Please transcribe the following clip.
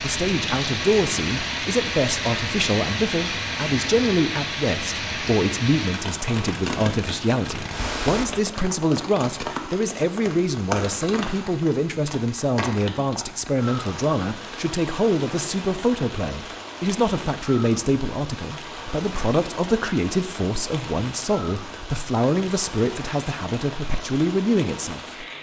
The stage out-of-doors scene is at best artificial and brittle, and is generally at rest, or its movement is tainted with artificiality. Once this principle is grasped, there is every reason why the same people who have interested themselves in the advanced experimental drama should take hold of the super photoplay. It is not a factory-made staple article, but the product of the creative force of one soul, the flowering of a spirit that has the habit of perpetually renewing itself.